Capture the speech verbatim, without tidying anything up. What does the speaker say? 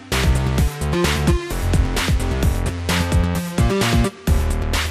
(no speech)